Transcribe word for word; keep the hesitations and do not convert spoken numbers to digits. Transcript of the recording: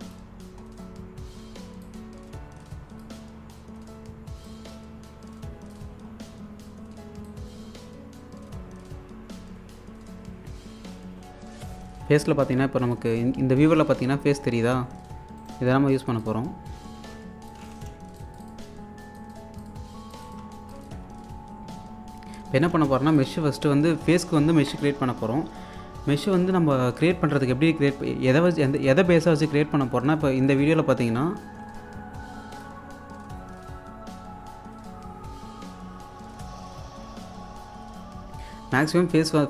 ஃபேஸில் பார்த்தீங்கன்னா இப்போ நமக்கு இந்த வியூவரில் பார்த்தீங்கன்னா ஃபேஸ் தெரியுதா, இதை நம்ம யூஸ் பண்ண போகிறோம். இப்போ என்ன பண்ண போகிறோம்னா மெஷ்ஷு ஃபஸ்ட்டு வந்து ஃபேஸ்க்கு வந்து மெஷ்ஷு க்ரியேட் பண்ண போகிறோம். மெஷ்ஷு வந்து நம்ம க்ரியேட் பண்ணுறதுக்கு எப்படி க்ரியேட் எதை வச்சு எந்த எதை பேஸாக வச்சு க்ரியேட் பண்ண போகிறோன்னா, இப்போ இந்த வீடியோவில் பார்த்தீங்கன்னா மேக்ஸிமம் ஃபேஸ்